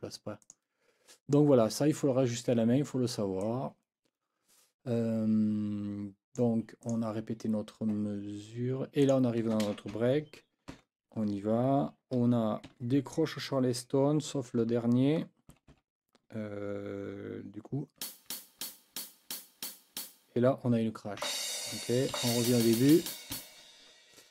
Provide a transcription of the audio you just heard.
place pas. Donc voilà, ça il faut le rajuster à la main, il faut le savoir. Donc on a répété notre mesure et là on arrive dans notre break. On y va. On a des croches Charleston sauf le dernier. Du coup. Et là on a une crash. Ok, on revient au début.